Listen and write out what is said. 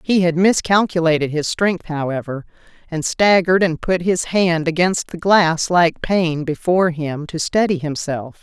He had miscalculated his strength, however, and staggered and put his hand against the glass-like pane before him to steady himself.